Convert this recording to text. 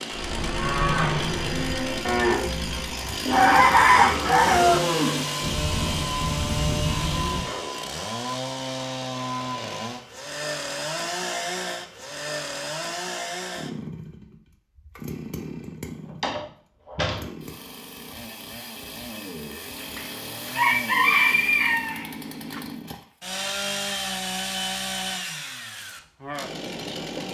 (no speech)